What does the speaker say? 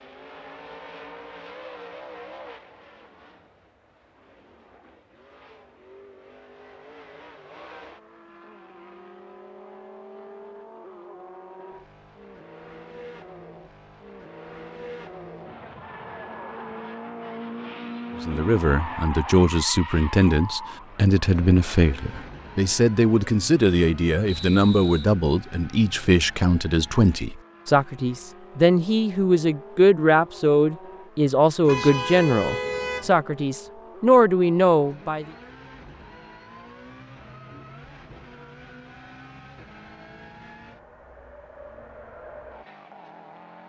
In the river under George's superintendence, and it had been a failure. They said they would consider the idea if the number were doubled and each fish counted as 20. Socrates, then he who is a good rhapsode is also a good general. Socrates, nor do we know by the...